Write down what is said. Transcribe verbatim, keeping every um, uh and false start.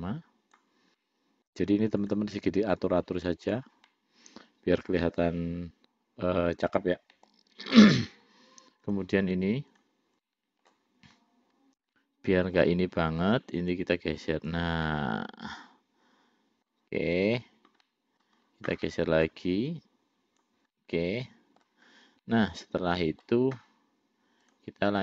Jadi ini teman-teman sedikit diatur-atur saja biar kelihatan uh, cakep ya. Kemudian ini biar nggak ini banget, ini kita geser. Nah, oke, kita geser lagi. Oke, nah setelah itu kita lanjut.